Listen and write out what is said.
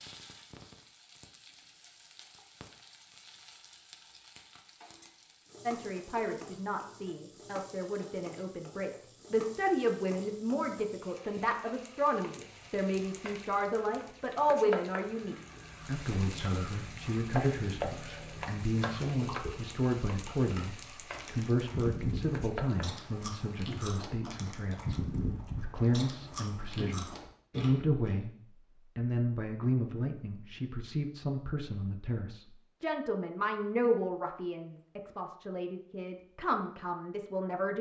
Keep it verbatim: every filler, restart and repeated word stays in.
Century pirates did not see, else there would have been an open break. The study of women is more difficult than that of astronomy. There may be two stars alike, but all women are unique. Afterwards, however, she recovered her speech, and being somewhat restored by accordion, conversed for a considerable time on the subject of her estates and France, with clearness and precision. It moved away, and then by a gleam of lightning she perceived some person on the terrace. "Gentlemen, my noble ruffians," expostulated Kidd, "come, come, this will never do.